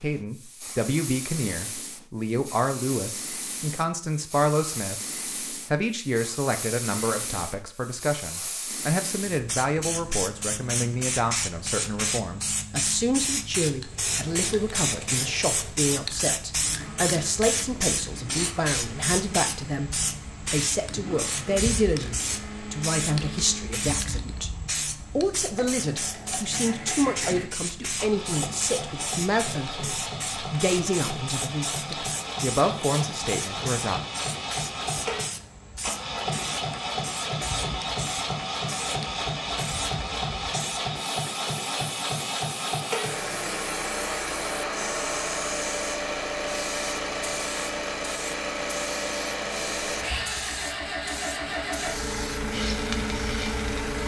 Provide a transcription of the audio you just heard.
Hayden W.B. Kinnear, Leo R. Lewis, and Constance Barlow Smith have each year selected a number of topics for discussion and have submitted valuable reports recommending the adoption of certain reforms. As soon as the jury had a little recovered from the shock of being upset, and their slates and pencils had been found and handed back to them, they set to work very diligently to write out a history of the accident. All except the lizard, who seemed too much overcome to do anything but sit with its mouth open, gazing up into the roof. The above forms of statement were adopted.